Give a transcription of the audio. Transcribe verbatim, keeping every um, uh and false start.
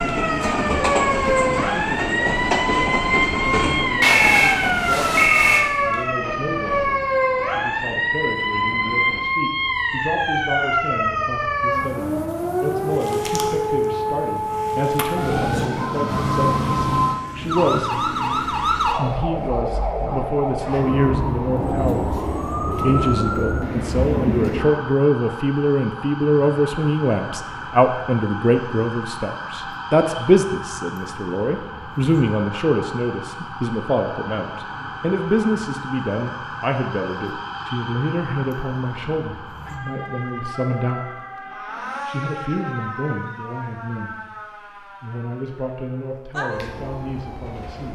As he turned around, she was, and he was, before the slow years of the North Tower, ages ago, and so, under a short grove of feebler and feebler over-swinging lamps, out under the great grove of stars. "That's business," said Mister Lorry, resuming on the shortest notice his methodical manner. "And if business is to be done, I had better do it." She had laid her head upon my shoulder that night when I was summoned out. She had a fear of my going, though I had none. And when I was brought to the North Tower, I found these upon my seat.